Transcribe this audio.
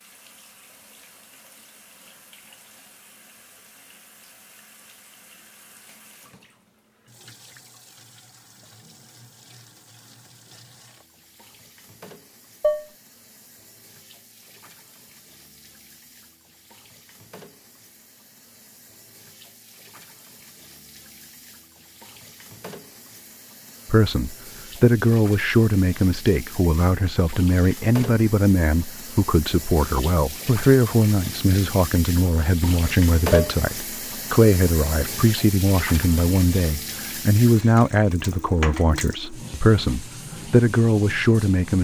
Person, that a girl was sure to make a mistake who allowed herself to marry anybody but a man who could support her well. For 3 or 4 nights, Mrs. Hawkins and Laura had been watching by the bedside. Clay had arrived, preceding Washington by 1 day, and he was now added to the corps of watchers. Person, that a girl was sure to make a mistake